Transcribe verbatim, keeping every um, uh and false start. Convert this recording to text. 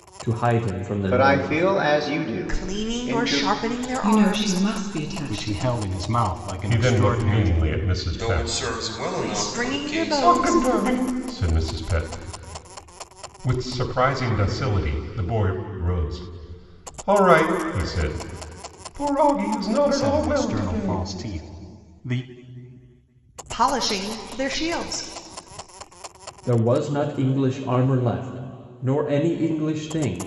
To hide him from the But I feel as you do. Cleaning or sharpening their arms. You know, she must be attached. Which he held in his mouth like an extraordinary... He then looked meaningly at Missus Pett. No one serves well enough. Stringing your bows. Said Missus Pett. With surprising docility, the boy rose. All right, he said. Poor Augie is not at all well today. False teeth. The... Polishing their shields. There was not English armor left, nor any English thing.